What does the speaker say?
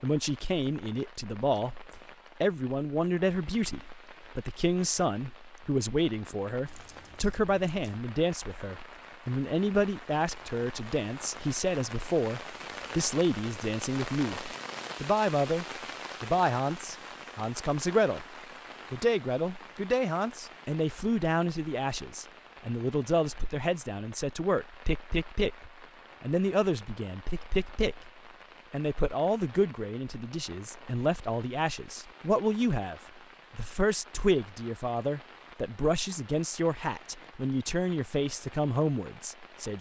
and when she came in it to the ball, everyone wondered at her beauty. But the King's son, who was waiting for her, took her by the hand and danced with her, and when anybody asked her to dance, he said as before, "This lady is dancing with me." "Goodbye, mother." "Goodbye, Hans." Hans comes to Gretel. "Good day, Gretel." "Good day, Hans." And they flew down into the ashes, and the little doves put their heads down and set to work, pick, pick, pick. And then the others began, pick, pick, pick. And they put all the good grain into the dishes, and left all the ashes. "What will you have?" "The first twig, dear father, that brushes against your hat when you turn your face to come homewards," said